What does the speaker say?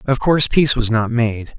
Of course, peace was not made.